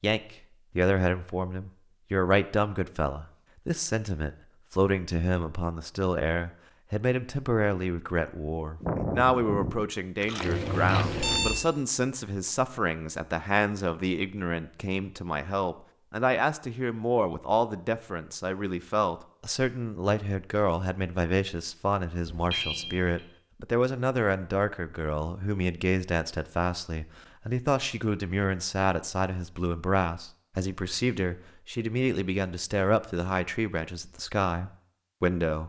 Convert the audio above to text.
Yank, the other had informed him, you're a right dumb good fella. This sentiment, floating to him upon the still air, had made him temporarily regret war. Now we were approaching dangerous ground, but a sudden sense of his sufferings at the hands of the ignorant came to my help, and I asked to hear more with all the deference I really felt. A certain light-haired girl had made vivacious fun at his martial spirit, but there was another and darker girl whom he had gazed at steadfastly, and he thought she grew demure and sad at sight of his blue and brass. As he perceived her, she had immediately begun to stare up through the high tree branches at the sky. Window,